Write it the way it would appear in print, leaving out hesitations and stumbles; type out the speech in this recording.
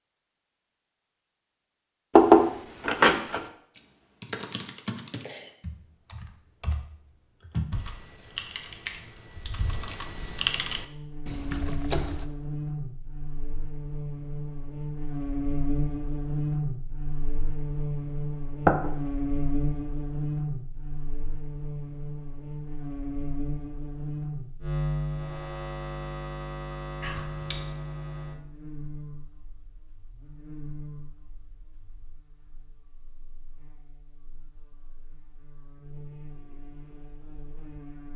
(no speech)